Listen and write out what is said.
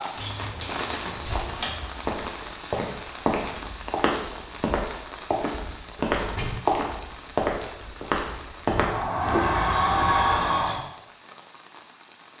(no speech)